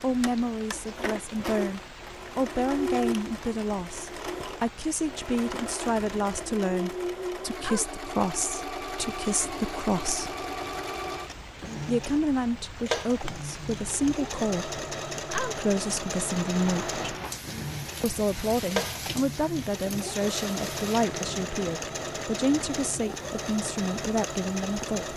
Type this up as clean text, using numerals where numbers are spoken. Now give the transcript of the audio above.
all memories that bless and burn, all barren gain and bitter loss. I kiss each bead and strive at last to learn to kiss the cross, to kiss the cross. The accompaniment which opens with a single chord closes with a single note. We're still applauding, and redoubled their demonstration of delight as she appeared, but Jane took a seat at the instrument without giving them a thought.